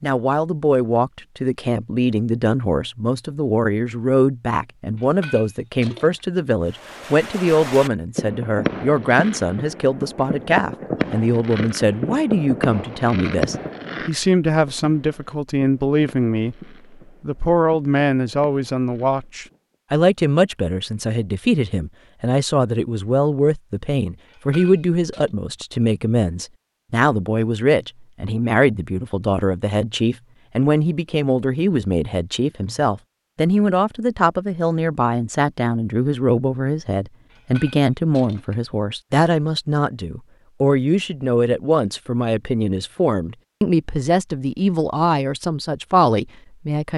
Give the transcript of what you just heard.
Now while the boy walked to the camp leading the dun horse, most of the warriors rode back, and one of those that came first to the village went to the old woman and said to her, "Your grandson has killed the spotted calf." And the old woman said, "Why do you come to tell me this?" "He seemed to have some difficulty in believing me. The poor old man is always on the watch." I liked him much better since I had defeated him, and I saw that it was well worth the pain, for he would do his utmost to make amends. Now the boy was rich, and he married the beautiful daughter of the head chief, and when he became older he was made head chief himself. Then he went off to the top of a hill nearby and sat down and drew his robe over his head and began to mourn for his horse. That I must not do, or you should know it at once, for my opinion is formed. Think me possessed of the evil eye or some such folly. May I